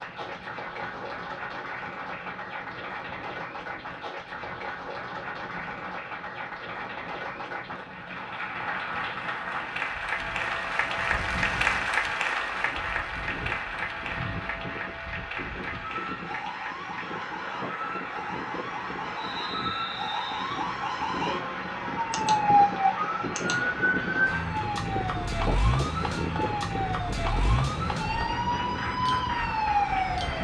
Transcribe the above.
(no speech)